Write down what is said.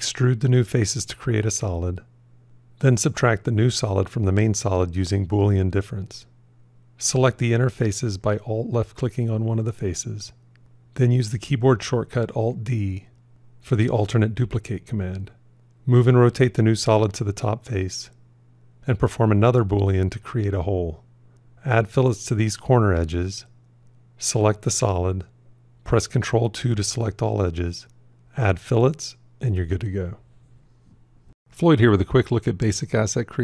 Extrude the new faces to create a solid. Then subtract the new solid from the main solid using Boolean difference. Select the inner faces by Alt left-clicking on one of the faces. Then use the keyboard shortcut Alt-D for the alternate duplicate command. Move and rotate the new solid to the top face, and perform another Boolean to create a hole. Add fillets to these corner edges. Select the solid. Press Ctrl 2 to select all edges. Add fillets, and you're good to go. Floyd here with a quick look at basic asset creation.